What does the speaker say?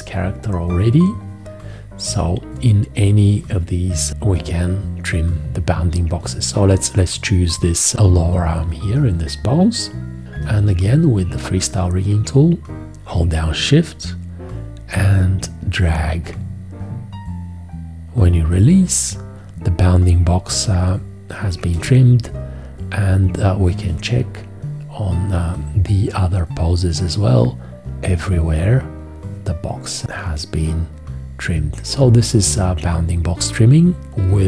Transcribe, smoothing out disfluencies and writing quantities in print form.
character already. So in any of these we can trim the bounding boxes. So let's choose this lower arm here in this pose, and again with the freestyle rigging tool, hold down Shift and drag. When you release, the bounding box has been trimmed, and we can check on the other poses as well. Everywhere the box has been trimmed. So this is bounding box trimming with